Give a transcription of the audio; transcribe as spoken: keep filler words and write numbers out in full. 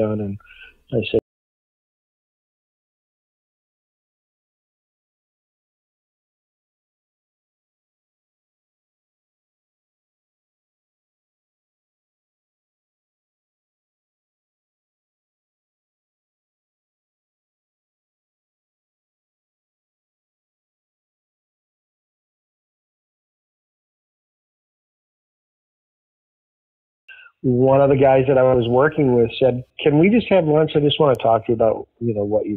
done, and I said, one of the guys that I was working with said, can we just have lunch? I just want to talk to you about, you know, what you